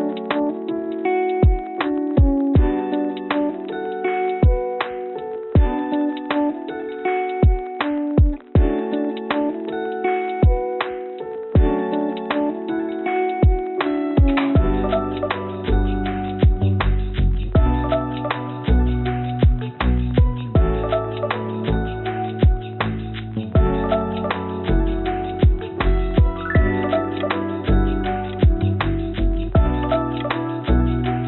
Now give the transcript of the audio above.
(no speech)